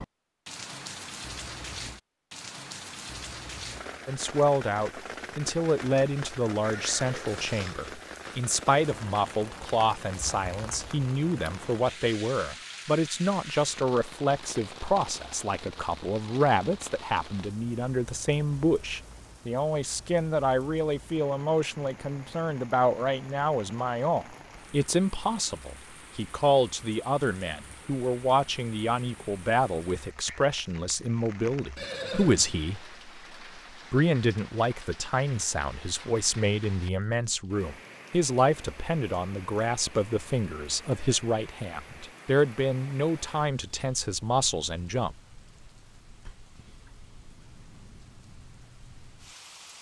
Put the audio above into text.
and swelled out until it led into the large central chamber. In spite of muffled cloth and silence, he knew them for what they were. But it's not just a reflexive process like a couple of rabbits that happen to meet under the same bush. The only skin that I really feel emotionally concerned about right now is my own. It's impossible, he called to the other men, who were watching the unequal battle with expressionless immobility. Who is he? Brian didn't like the tiny sound his voice made in the immense room. His life depended on the grasp of the fingers of his right hand. There had been no time to tense his muscles and jump.